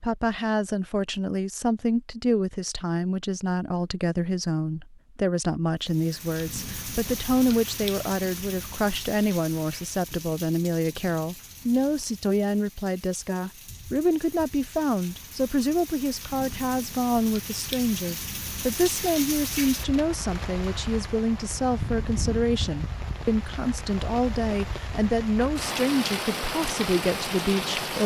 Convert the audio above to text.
Papa has, unfortunately, something to do with his time which is not altogether his own." There was not much in these words, but the tone in which they were uttered would have crushed anyone more susceptible than Amelia Carroll. "No, citoyenne," replied Desgas. "Reuben could not be found, so presumably his card has gone with the stranger. But this man here seems to know something which he is willing to sell for a consideration. Been constant all day, and that no stranger could possibly get to the beach